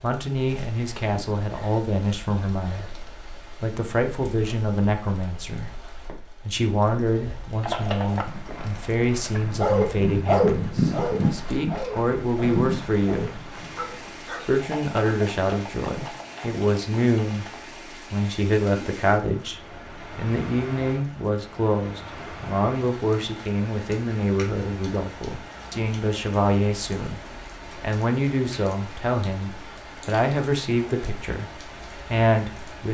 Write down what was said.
Montoni and his castle had all vanished from her mind, like the frightful vision of a necromancer, and she wandered once more in fairy scenes of unfading happiness. "Speak, or it will be worse for you." Bertrand uttered a shout of joy. It was noon when she had left the cottage, and the evening was closed, long before she came within the neighbourhood of Udolpho. "Seeing the Chevalier soon, and when you do so, tell him that I have received the picture, and, with